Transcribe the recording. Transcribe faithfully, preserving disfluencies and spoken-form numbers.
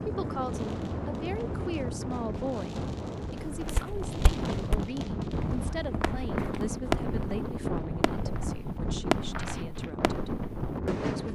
People called him a very queer small boy because he was always thinking or reading instead of playing. Elizabeth had been lately forming an intimacy which she wished to see interrupted. It was with